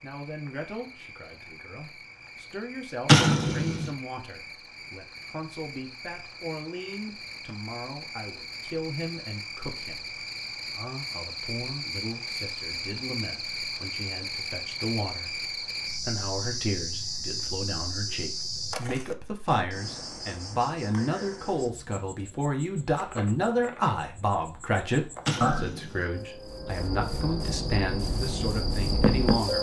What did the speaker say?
"Now then, Gretel," she cried to the girl, "stir yourself and bring some water. Let Hansel be fat or lean, tomorrow I will kill him and cook him." Ah, how the poor little sister did lament when she had to fetch the water, and how her tears did flow down her cheek. Make up the fires and buy another coal scuttle before you dot another I, Bob Cratchit, said Scrooge. "I am not going to stand this sort of thing any longer."